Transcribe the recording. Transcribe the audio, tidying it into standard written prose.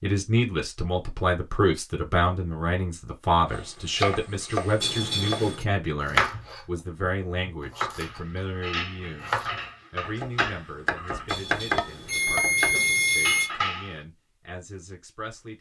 It is needless to multiply the proofs that abound in the writings of the Fathers to show that Mr. Webster's new vocabulary was the very language they familiarly used. Every new member that has been admitted into the partnership of states came in, as is expressly